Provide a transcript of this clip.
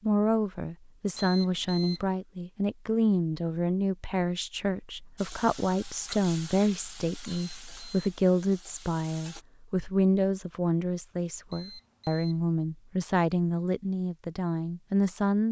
Moreover, the sun was shining brightly, and it gleamed over a new parish church of cut white stone, very stately, with a gilded spire, with windows of wondrous lacework. A tiring woman reciting the Litany of the Dying, and the sun